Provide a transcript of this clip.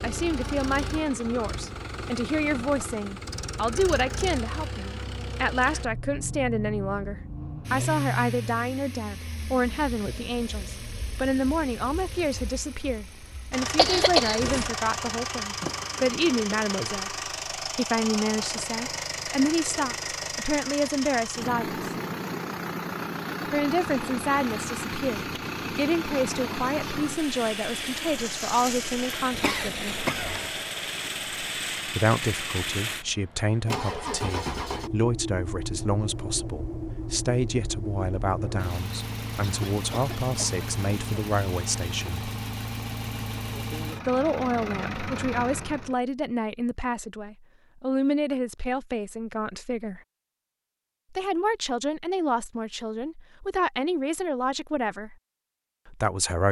I seem to feel my hands in yours, and to hear your voice saying, "I'll do what I can to help you." At last I couldn't stand it any longer. I saw her either dying or dead, or in heaven with the angels. But in the morning all my fears had disappeared, and a few days later I even forgot the whole thing. "Good evening, mademoiselle," he finally managed to say, and then he stopped, apparently as embarrassed as I was. Her indifference and sadness disappeared, giving place to a quiet peace and joy that was contagious for all who came in contact with me. Without difficulty, she obtained her cup of tea, loitered over it as long as possible, stayed yet a while about the downs, and towards 6:30 made for the railway station. The little oil lamp, which we always kept lighted at night in the passageway, illuminated his pale face and gaunt figure. "They had more children, and they lost more children, without any reason or logic whatever." That was her